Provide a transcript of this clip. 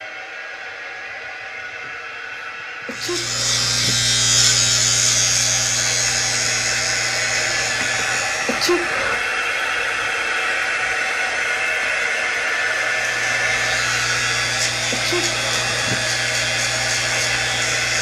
(no speech)